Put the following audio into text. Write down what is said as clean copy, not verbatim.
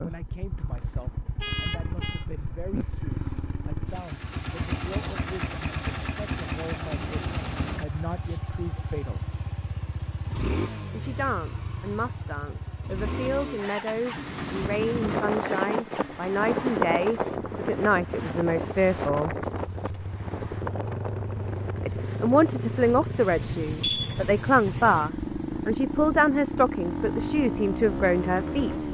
when I came to myself, and that must have been very soon, I found that the blow of wisdom had been such a horrified wound had not yet proved fatal. And she danced, and must dance, over fields and meadows, in rain and sunshine, by night and day, but at night it was the most fearful. And wanted to fling off the red shoes, but they clung fast, and she pulled down her stockings, but the shoes seemed to have grown to her feet,